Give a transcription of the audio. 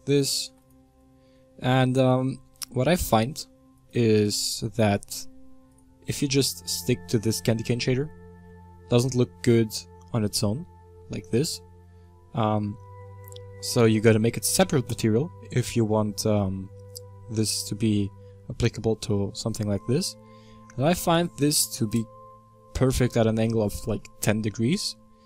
this. And what I find is that if you just stick to this candy cane shader, it doesn't look good on its own, like this. So you gotta make it separate material if you want this to be applicable to something like this. And I find this to be perfect at an angle of like 10 degrees.